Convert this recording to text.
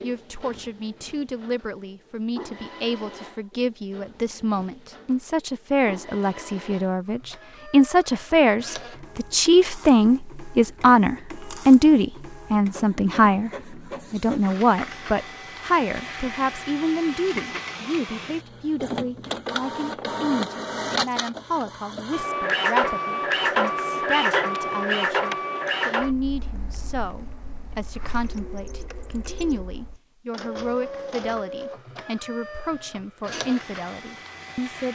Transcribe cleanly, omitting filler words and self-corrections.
You have tortured me too deliberately for me to be able to forgive you at this moment. In such affairs, Alexei Fyodorovich, in such affairs, the chief thing is honor and duty and something higher. I don't know what, but higher, perhaps even than duty. You behaved beautifully, like an angel. Madame Holikov whispered rapidly and ecstatically to Alyosha that you need him so as to contemplate continually your heroic fidelity and to reproach him for infidelity. He said